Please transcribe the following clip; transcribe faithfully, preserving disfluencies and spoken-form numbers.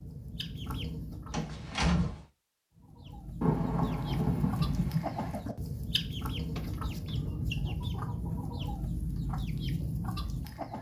(no speech)